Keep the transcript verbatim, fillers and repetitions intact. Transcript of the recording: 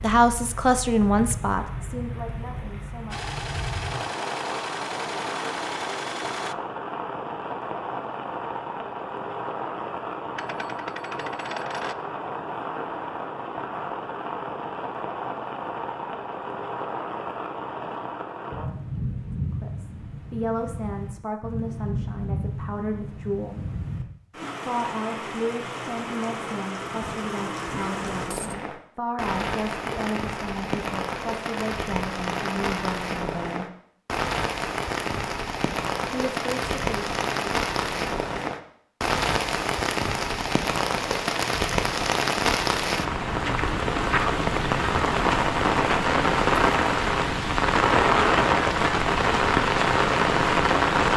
The houses clustered in one spot seemed like nothing so much. Cliffs. The yellow sand sparkled in the sunshine as if powdered with jewel. Far out, blue, sandy red sand clustered against the town horizon. Far out, just the end of the sand people clustered their sand against the new version of the bear. He was face to face.